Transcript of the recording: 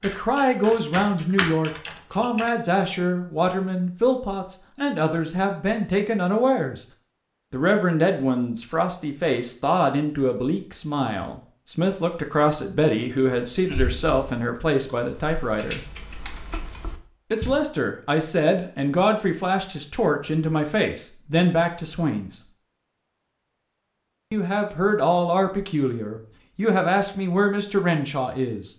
The cry goes round New York. Comrades Asher, Waterman, Philpotts, and others have been taken unawares. The Reverend Edwin's frosty face thawed into a bleak smile. Smith looked across at Betty, who had seated herself in her place by the typewriter. "It's Lester," I said, and Godfrey flashed his torch into my face, then back to Swain's. "You have heard all our peculiar. You have asked me where Mr. Renshaw is.